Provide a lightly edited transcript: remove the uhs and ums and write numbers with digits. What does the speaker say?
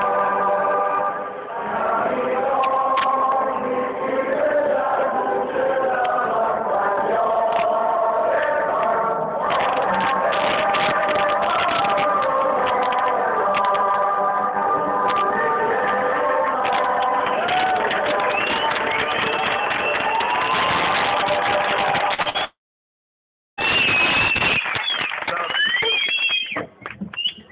(no speech)